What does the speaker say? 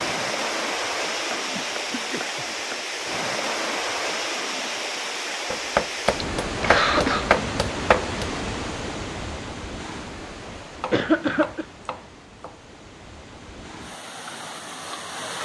(no speech)